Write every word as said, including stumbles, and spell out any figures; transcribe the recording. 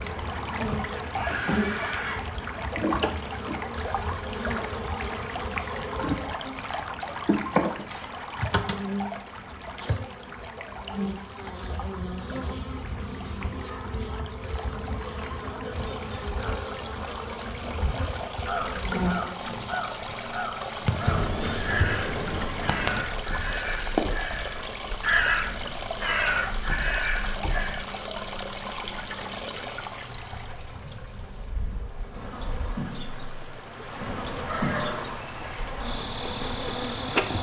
(no speech)